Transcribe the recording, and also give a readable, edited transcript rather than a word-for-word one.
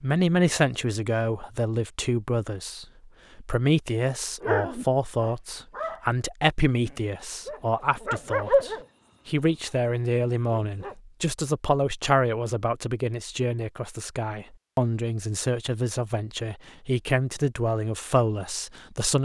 Many, many centuries ago, there lived two brothers, Prometheus, or Forethought, and Epimetheus, or Afterthought. He reached there in the early morning, just as Apollo's chariot was about to begin its journey across the sky. Wanderings in search of his adventure, he came to the dwelling of Pholus, the son